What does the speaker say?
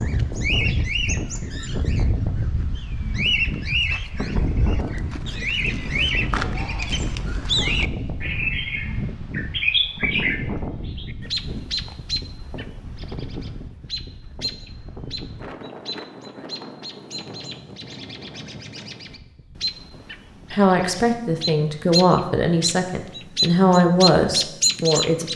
How I expected the thing to go off at any second, and how I was, or its